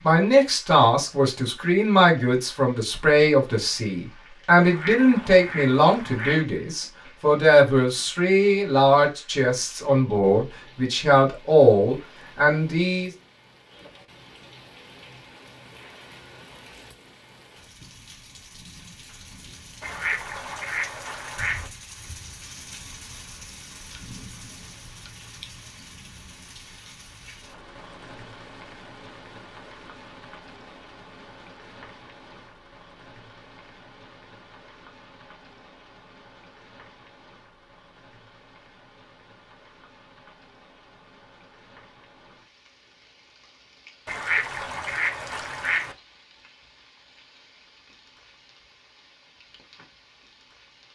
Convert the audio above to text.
My next task was to screen my goods from the spray of the sea, and it didn't take me long to do this, for there were 3 large chests on board which held all, and these